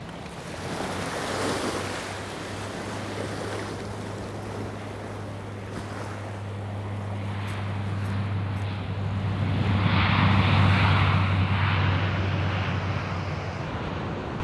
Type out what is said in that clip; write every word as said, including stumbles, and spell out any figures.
(no speech)